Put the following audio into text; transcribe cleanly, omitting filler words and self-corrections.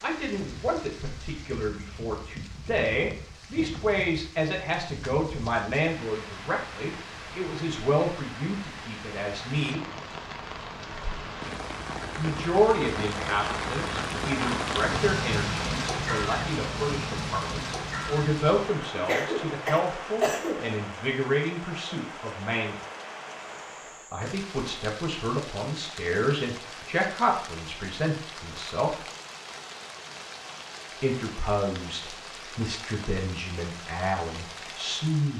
I didn't want it particular before today. Leastways, as it has to go to my landlord directly, it was as well for you to keep it as me. The majority of the inhabitants either direct their energies to electing a furnished apartment or devote themselves to the healthful and invigorating pursuit of mango. A heavy footstep was heard upon the stairs, and Jack Hopkins presented himself. Interposed Mr. Benjamin Allen, smooth